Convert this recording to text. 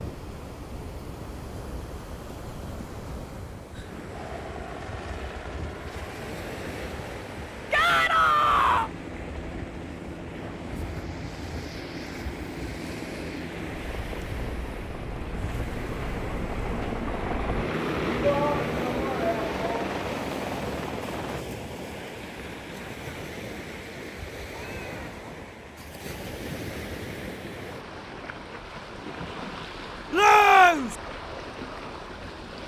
Loose!